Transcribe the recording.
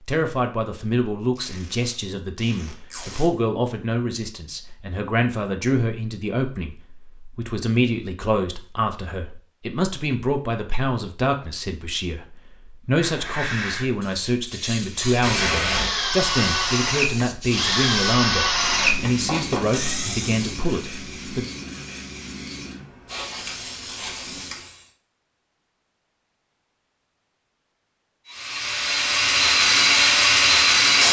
Terrified by the formidable looks and gestures of the demon, the poor girl offered no resistance, and her grandfather drew her into the opening, which was immediately closed after her. "It must have been brought by the powers of darkness," said Bouchier. "No such coffin was here when I searched the chamber 2 hours ago." Just then it occurred to Nat B to ring the alarm bell, and he seized the rope and began to pull it.